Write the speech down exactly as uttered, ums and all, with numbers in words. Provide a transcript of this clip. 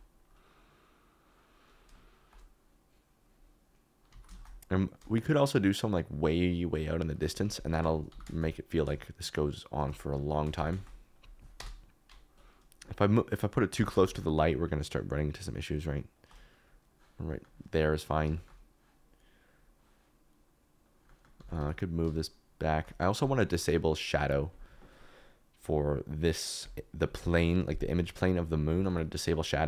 And we could also do some like way, way out in the distance, and that'll make it feel like this goes on for a long time. If I, if I put it too close to the light, we're going to start running into some issues, right? Right there is fine. Uh, I could move this back. I also want to disable shadow for this, the plane, like the image plane of the moon. I'm going to disable shadow.